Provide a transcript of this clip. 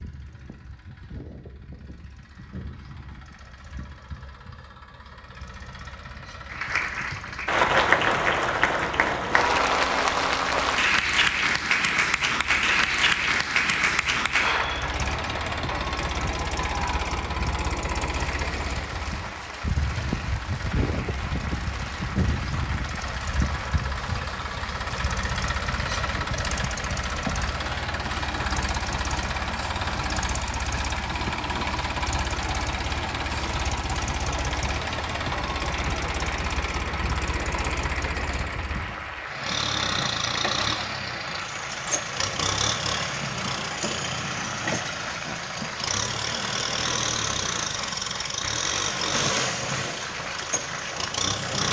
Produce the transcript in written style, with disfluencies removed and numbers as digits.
(no speech)